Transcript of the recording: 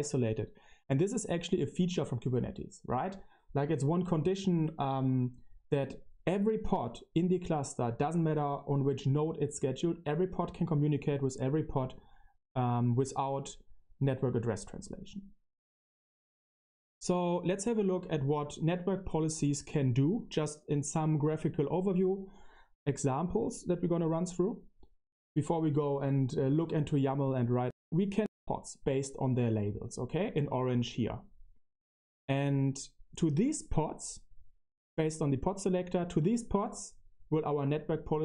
isolated. And this is actually a feature from Kubernetes, right? Like it's one condition that every pod in the cluster, doesn't matter on which node it's scheduled, every pod can communicate with every pod without network address translation. So let's have a look at what network policies can do, just in some graphical overview examples that we're going to run through before we go and look into YAML and write. We can pods based on their labels, okay, in orange here. And to these pods, based on the pod selector, to these pods will our network policy